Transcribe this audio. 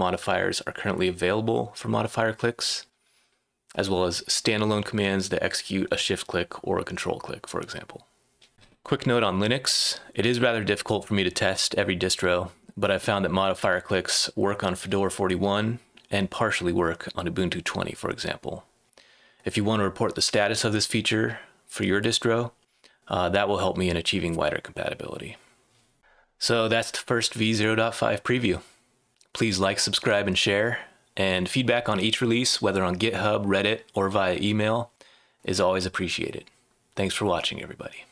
modifiers are currently available for modifier clicks, as well as standalone commands that execute a shift click or a control click, for example. Quick note on Linux, it is rather difficult for me to test every distro, but I found that modifier clicks work on Fedora 41 and partially work on Ubuntu 20, for example. If you want to report the status of this feature for your distro, that will help me in achieving wider compatibility. So that's the first v0.5 preview. Please like, subscribe, and share, and feedback on each release, whether on GitHub, Reddit, or via email, is always appreciated. Thanks for watching, everybody.